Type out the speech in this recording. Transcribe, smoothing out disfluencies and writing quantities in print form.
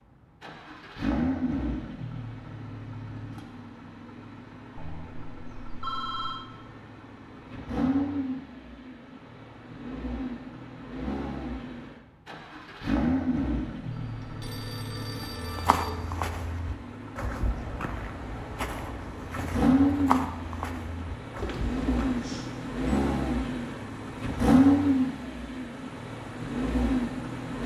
(no speech)